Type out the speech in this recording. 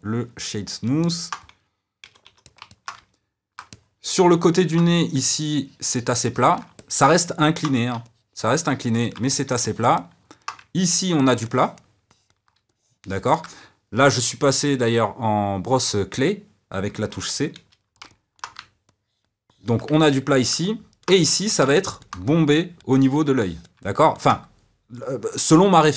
le Shade Smooth. Sur le côté du nez, ici, c'est assez plat. Ça reste incliné, hein. Ça reste incliné, mais c'est assez plat. Ici, on a du plat. D'accord? Là, je suis passé d'ailleurs en brosse clé avec la touche C. Donc, on a du plat ici. Et ici, ça va être bombé au niveau de l'œil. D'accord? Enfin, selon ma référence.